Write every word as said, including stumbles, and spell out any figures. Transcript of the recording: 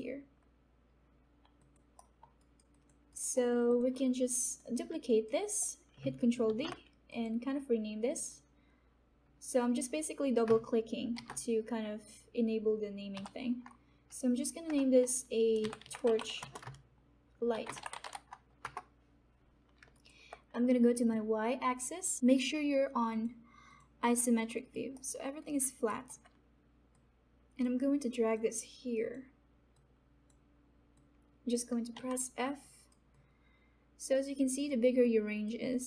here. So we can just duplicate this, hit Control D, and kind of rename this. So I'm just basically double clicking to kind of enable the naming thing. So I'm just going to name this a torch light. I'm going to go to my y-axis. Make sure you're on isometric view, so everything is flat. And I'm going to drag this here. I'm just going to press F. So as you can see, the bigger your range is,